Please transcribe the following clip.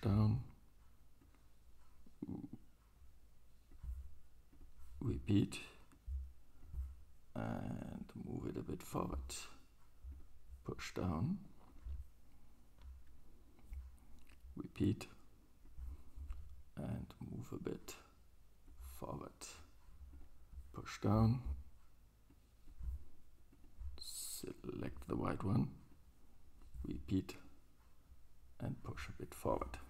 down, repeat, and move it a bit forward, push down, repeat, and move a bit forward, push down, select the white one, repeat, and push a bit forward.